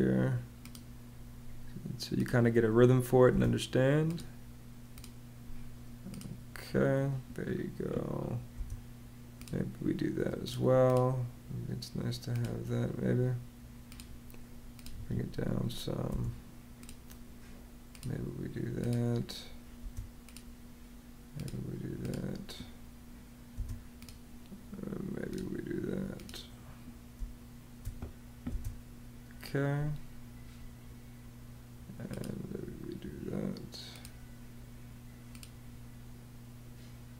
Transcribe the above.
here. So you kind of get a rhythm for it and understand. Okay, there you go. Maybe we do that as well. It's nice to have that, maybe. Bring it down some. Maybe we do that. Maybe we do that. Maybe we do that. Okay. And maybe we do that.